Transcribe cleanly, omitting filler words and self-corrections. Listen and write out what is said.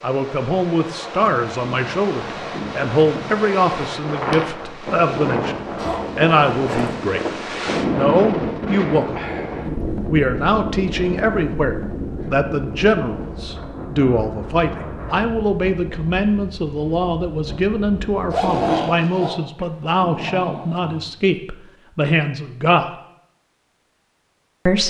I will come home with stars on my shoulder and hold every office in the gift of the nation, and I will be great. No, you won't. We are now teaching everywhere that the generals do all the fighting. I will obey the commandments of the law that was given unto our fathers by Moses, but thou shalt not escape the hands of God.